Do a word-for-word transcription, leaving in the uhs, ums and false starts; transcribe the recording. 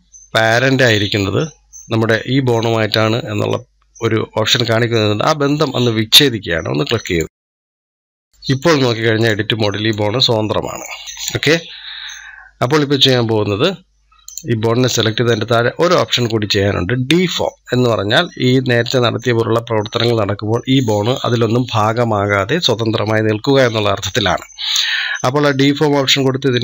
Parent ആയിരിക്കുന്നത് നമ്മുടെ ഈ ബോണുമായിട്ടാണ് എന്നുള്ള ഒരു ഓപ്ഷൻ കാണിക്കുന്നുണ്ട്. ആ ബന്ധം ഒന്ന് വിച്ഛേദിക്കുകയാണ്. ഒന്ന് ക്ലിക്ക് ചെയ്തു. ഇപ്പോൾ നോക്കിക്കഴിഞ്ഞാൽ എഡിറ്റ് മോഡിൽ ഈ ബോൺ സ്വതന്ത്രമാണ്. ഓക്കെ, അപ്പോൾ ഇപ്പോൾ ചെയ്യാൻ പോകുന്നത് ഈ ബോണിനെ സെലക്ട് ചെയ്തതിൻ്റെ താഴെ ഒരു ഓപ്ഷൻ കൂടി ചെയ്യാനുണ്ട്, ഡീഫോം എന്ന് പറഞ്ഞാൽ ഈ നേരത്തെ നടത്തിയ പോലുള്ള പ്രവർത്തനങ്ങൾ നടക്കുമ്പോൾ ഈ ബോണ് അതിലൊന്നും ഭാഗമാകാതെ സ്വതന്ത്രമായി നിൽക്കുക എന്നുള്ള അർത്ഥത്തിലാണ്. അപ്പോൾ ആ ഡീഫോം ഓപ്ഷൻ കൊടുത്ത്